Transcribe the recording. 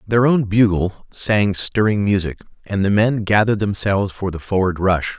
Their own bugle sang stirring music, and the men gathered themselves for the forward rush.